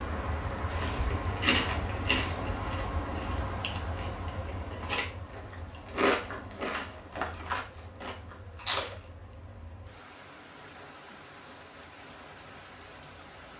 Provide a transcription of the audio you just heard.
(no speech)